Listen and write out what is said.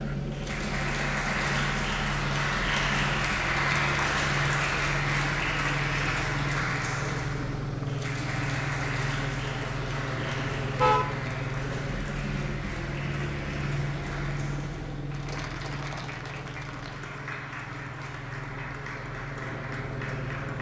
(no speech)